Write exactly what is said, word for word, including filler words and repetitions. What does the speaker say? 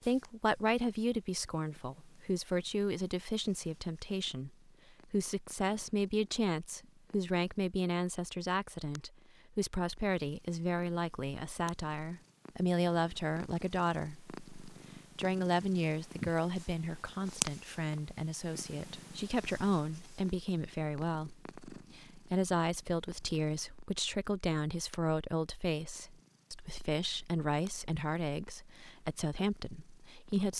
Think, what right have you to be scornful, whose virtue is a deficiency of temptation, whose success may be a chance, whose rank may be an ancestor's accident, whose prosperity is very likely a satire. Amelia loved her like a daughter. During eleven years, the girl had been her constant friend and associate. She kept her own, and became it very well. And his eyes filled with tears, which trickled down his furrowed old face. With fish and rice and hard eggs at Southampton, he had